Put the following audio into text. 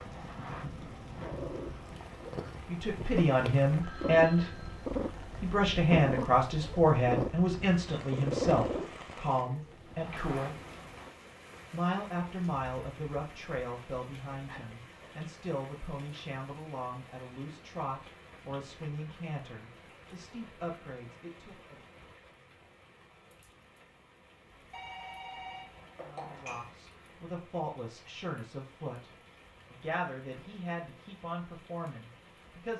You took pity on him, and he brushed a hand across his forehead and was instantly himself, calm and cool. Mile after mile of the rough trail fell behind him, and still the pony shambled along at a loose trot or a swinging canter. The steep upgrades it took on the rocks with a faultless sureness of foot. He gathered that he had to keep on performing, because